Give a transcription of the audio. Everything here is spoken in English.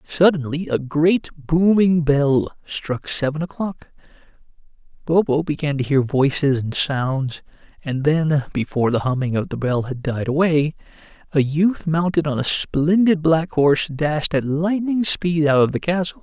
Suddenly, a great booming bell struck 7 o'clock. Bobo began to hear voices and sounds, and then, before the humming of the bell had died away, a youth mounted on a splendid black horse dashed at lightning speed out of the castle.